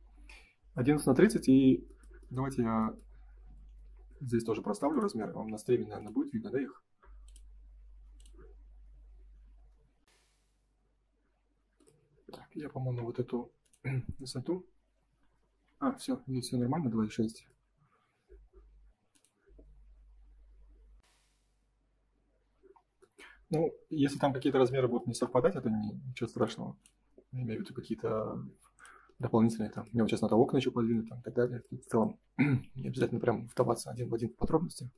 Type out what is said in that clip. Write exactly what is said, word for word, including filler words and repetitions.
одиннадцать на тридцать. И давайте я здесь тоже проставлю размер. Вам на стриме, наверное, будет видно, да, их? Так, я, по-моему, вот эту высоту. А, все, здесь все нормально, два и шесть. Ну, если там какие-то размеры будут не совпадать, это не, ничего страшного. Я имею в виду какие-то дополнительные, там, мне вот сейчас надо окна еще подвинуть, там, и так далее. В целом, не обязательно прям вдаваться один в один в подробности.